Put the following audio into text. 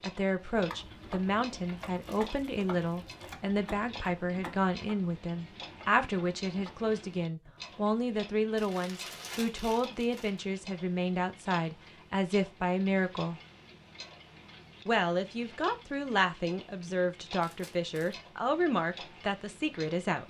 At their approach, the mountain had opened a little, and the bagpiper had gone in with them, after which it had closed again. Only the 3 little ones who told the adventures had remained outside, as if by a miracle. "Well, if you've got through laughing," observed Dr. Fisher, "I'll remark that the secret is out."